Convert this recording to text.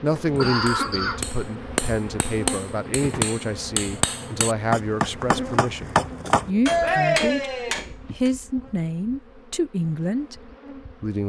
Nothing would induce me to put pen to paper about anything which I see until I have your express permission. You carried his name to England? Leading